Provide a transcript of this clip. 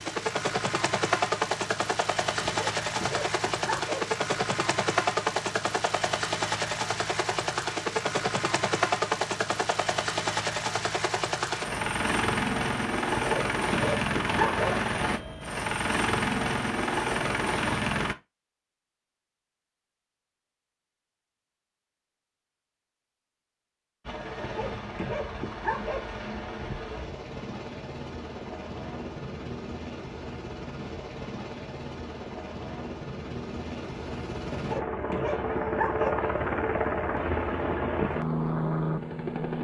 (no speech)